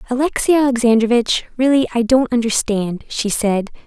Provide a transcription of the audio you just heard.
"Alexey Alexandrovich, really, I don't understand," she said,